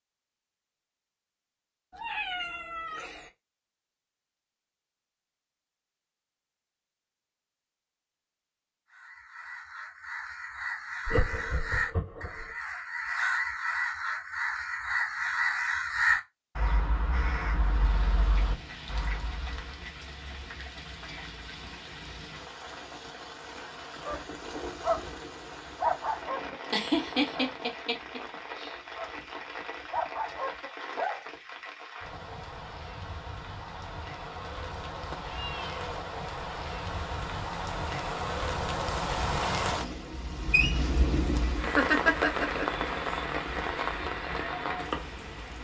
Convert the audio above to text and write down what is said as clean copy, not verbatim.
(no speech)